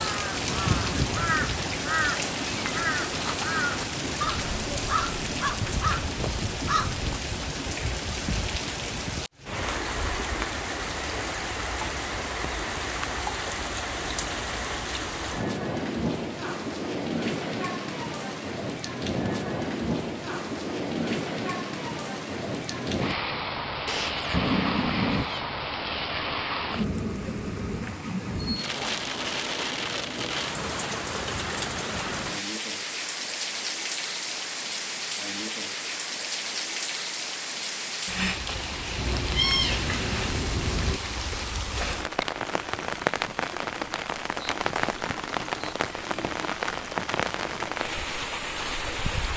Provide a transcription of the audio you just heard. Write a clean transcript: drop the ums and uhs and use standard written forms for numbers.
(no speech)